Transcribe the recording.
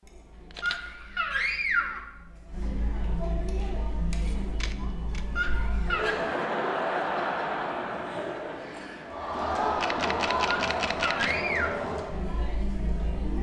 (no speech)